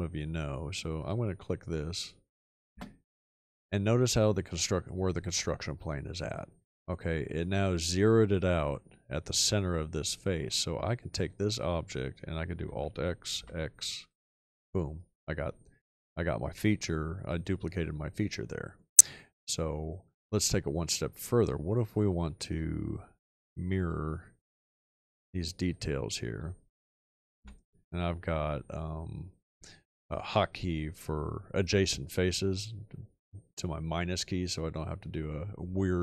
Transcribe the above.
of you know. So I'm going to click this. And notice how where the construction plane is at. Okay, it now zeroed it out at the center of this face. So I can take this object and I can do Alt-X, X, boom. I got my feature. I duplicated my feature there. So let's take it one step further. What if we want to mirror these details here? And I've got a hotkey for adjacent faces to my minus key, so I don't have to do a weird